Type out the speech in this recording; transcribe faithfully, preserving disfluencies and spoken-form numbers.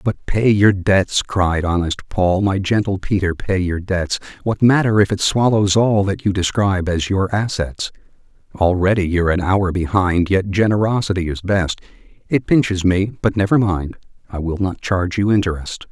"But pay your debts," cried honest Paul, "my gentle Peter, pay your debts. What matter if it swallows all that you describe as your assets? Already you're an hour behind, yet generosity is best. It pinches me, but never mind. I will not charge you interest."